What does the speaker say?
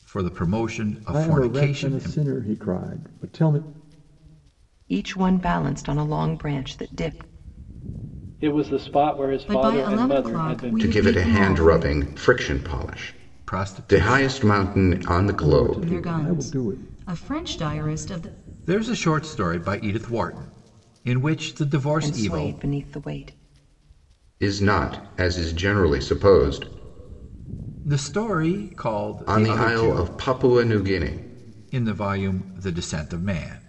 for the promotion of fornication. I am a wretch and a sinner, he cried, but tell me. Each one balanced on a long branch that dipped. It was the spot where his father and mother had been. To give it a hand-rubbing friction polish. The highest mountain on the globe. Their guns. A French diarist of the... There's a short story by Edith Wharton, in which the divorce evil beneath the weight is not, as is generally supposed, the story called On the Isle of Papua New Guinea, in the volume The Descent of Man.